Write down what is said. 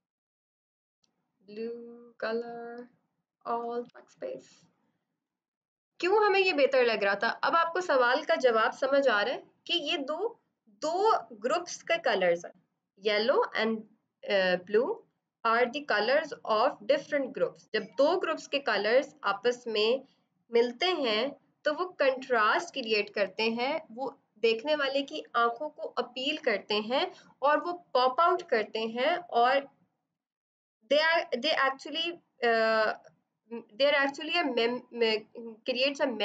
blue color, all backspace. क्यों हमें ये बेहतर लग रहा था? अब आपको सवाल का जवाब समझ आ रहा है कि ये दो ग्रुप्स के कलर्स हैं. Yellow and blue are the colours of different groups. जब दो ग्रुप्स के कलर्स आपस में मिलते हैं तो वो कंट्रास्ट क्रिएट करते हैं, वो देखने वाले की आंखों को अपील करते हैं और वो पॉप आउट करते हैं और they actually creates a